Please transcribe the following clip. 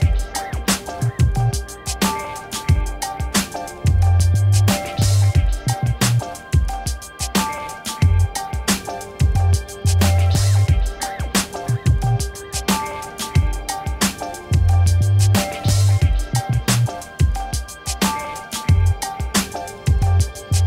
(no speech)